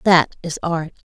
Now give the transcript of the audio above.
That is art.